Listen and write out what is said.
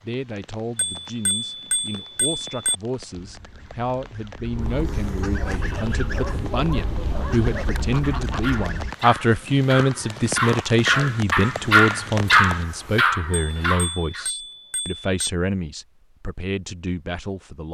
There they told the jinns in awestruck voices how it had been no kangaroo they had hunted but Bunya, who had pretended to be one. After a few moments of this meditation, he bent towards Fontaine and spoke to her in a low voice. To face her enemies, prepared to do battle for the